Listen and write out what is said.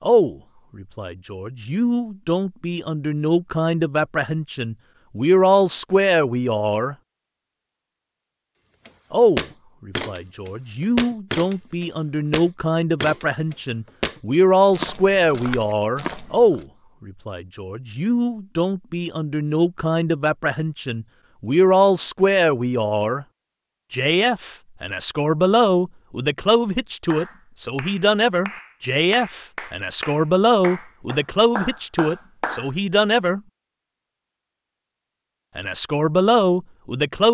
"Oh," replied George, "you don't be under no kind of apprehension. We're all square, we are." "Oh," replied George, "you don't be under no kind of apprehension. We're all square, we are." "Oh," replied George, "you don't be under no kind of apprehension. We're all square, we are." "JF, and a score below, with a clove hitched to it, so he done ever." "JF, and a score below, with a clove hitched to it, so he done ever." "And a score below, with a clove